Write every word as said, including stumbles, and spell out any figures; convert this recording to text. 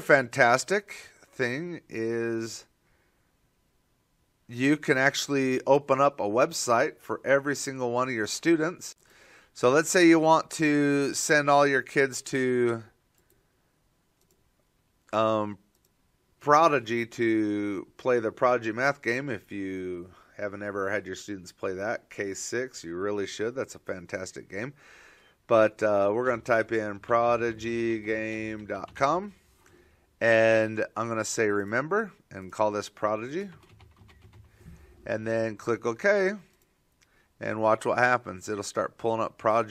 fantastic thing is you can actually open up a website for every single one of your students. So let's say you want to send all your kids to um, Prodigy to play the Prodigy math game. If you haven't ever had your students play that, K six, you really should. That's a fantastic game. But uh, we're going to type in prodigy game dot com. And I'm going to say remember and call this Prodigy. And then click OK. And watch what happens. It'll start pulling up Prodigy.